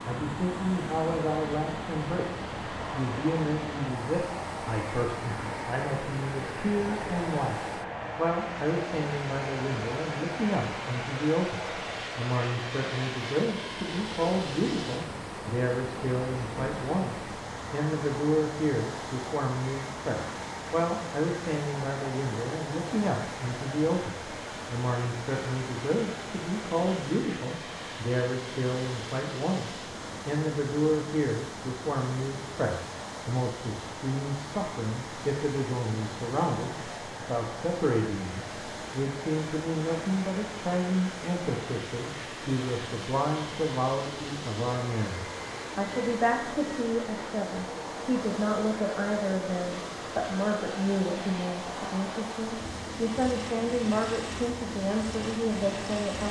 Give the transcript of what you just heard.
I've been thinking how I got a lasting break. Reveal mentioned this, I personally decided to use pure and white. Well, I was standing by the window and looking out into the open. The morning certainly deserves to be called beautiful. The air is still and quite warm, and the verdure appears to form me fresh. Well, I was standing by the window and looking out into the open. The morning certainly deserves to be called beautiful. The air is still and quite warm, and the verdure appears to form me fresh. The most extreme suffering, if it is only surrounded, without separating me, would seem to be nothing but a tiny antithesis to the sublime frivolity of our marriage. I shall be back to tea at 7. He did not look at either of them, but Margaret knew what he meant. Anxiously, misunderstanding Margaret's sympathy and uncertainty of their stay at home.